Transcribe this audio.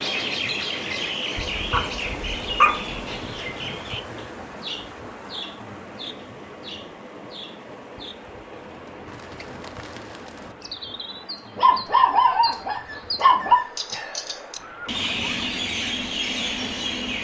(no speech)